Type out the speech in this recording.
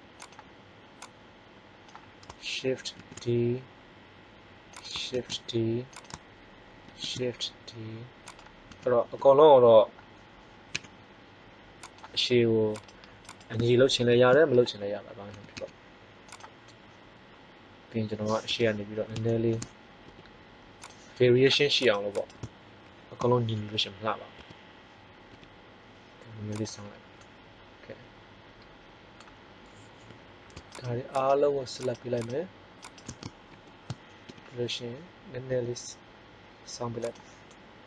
Shift D, Shift D, Shift D အဲ့တော့အကောင်လုံးတော့အရှိကိုအညီလုပ်ချင်လဲရတယ်မလုပ်ချင်လဲရတာဘာမှမဖြစ်တော့ပြီးရင်ကျွန်တော်ကအရှိကနေပြီးတော့နည်းနည်းလေး variation ရှိအောင်လို့ပေါ့အကောင်လုံးညီလို့ရှင်မလှပါဘူးနည်းနည်းလေးဆောင်းလိုက် okay ဒါတွေအားလုံးကို select ပြလိုက်မယ်ပြီးလို့ရှင်နည်းနည်းလေးဆောင်းပြလိုက်